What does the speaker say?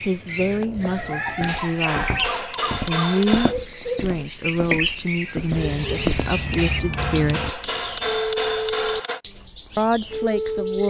His very muscles seemed to relax. A new strength arose to meet the demands of his uplifted spirit. Broad flakes of